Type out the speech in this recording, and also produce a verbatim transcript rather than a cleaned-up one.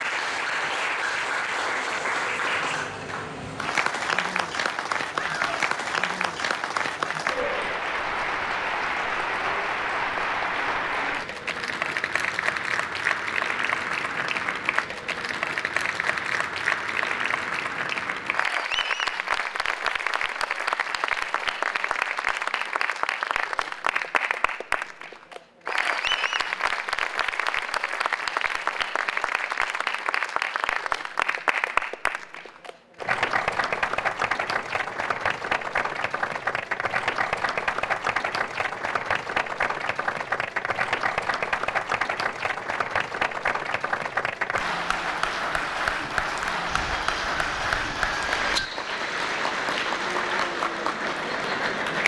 (no speech)